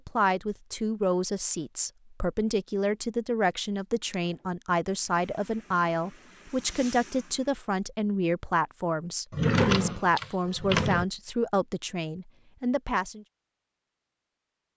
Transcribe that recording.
supplied with 2 rows of seats, perpendicular to the direction of the train on either side of an aisle, which conducted to the front and rear platforms. These platforms were found throughout the train, and the passengers